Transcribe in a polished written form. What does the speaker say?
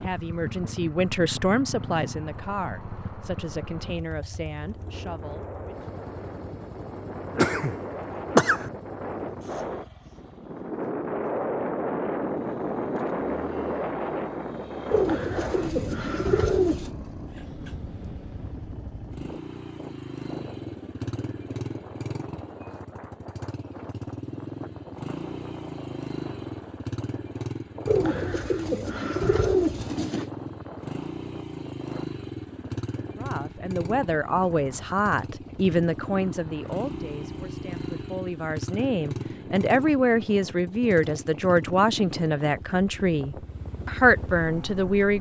Have emergency winter storm supplies in the car, such as a container of sand, shovel, and the weather always hot. Even the coins of the old days were stamped with Bolivar's name, and everywhere he is revered as the George Washington of that country. Heartburn to the weary